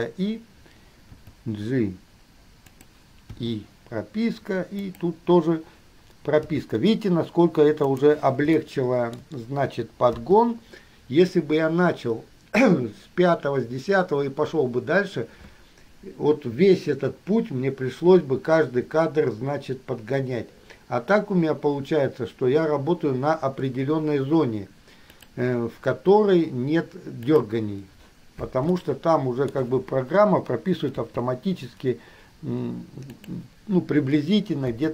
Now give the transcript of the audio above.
И прописка, и тут тоже прописка. Видите, насколько это уже облегчило, значит, подгон. Если бы я начал с 5-го, с 10-го и пошел бы дальше, вот весь этот путь мне пришлось бы каждый кадр, значит, подгонять. А так у меня получается, что я работаю на определенной зоне, в которой нет дерганий. Потому что там уже как бы программа прописывает автоматически, ну, приблизительно где-то